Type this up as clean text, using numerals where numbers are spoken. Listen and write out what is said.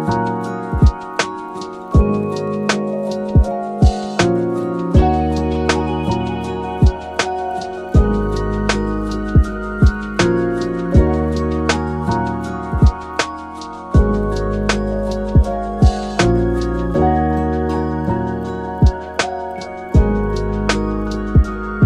(no speech)